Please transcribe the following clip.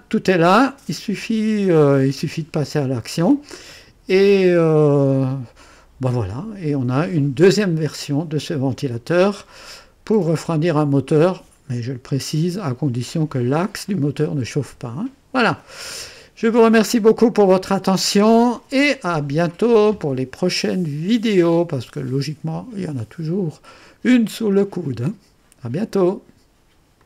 tout est là, il suffit de passer à l'action. Et voilà, et on a une deuxième version de ce ventilateur pour refroidir un moteur, mais je le précise, à condition que l'axe du moteur ne chauffe pas. Hein. Voilà. Je vous remercie beaucoup pour votre attention et à bientôt pour les prochaines vidéos, parce que logiquement, il y en a toujours une sous le coude. Hein. À bientôt.